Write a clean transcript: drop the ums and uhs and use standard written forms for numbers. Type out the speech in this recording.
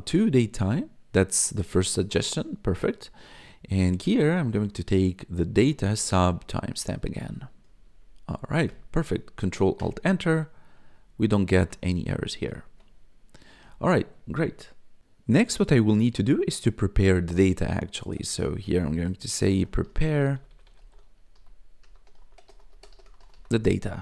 2-date time. That's the first suggestion. Perfect. And here I'm going to take the data sub timestamp again. All right, perfect. Control Alt Enter. We don't get any errors here. All right, great. Next, what I will need to do is to prepare the data actually. So here I'm going to say prepare the data.